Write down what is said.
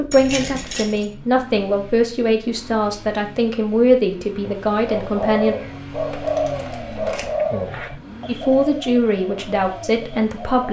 Bring him back to me. Nothing will persuade you stars that I think him worthy to be the guide and companion before the jury which doubts it, and the public